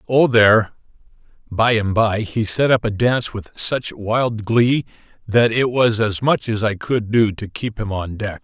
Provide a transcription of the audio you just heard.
Oh, there! By and by he set up a dance with such wild glee that it was as much as I could do to keep him on deck.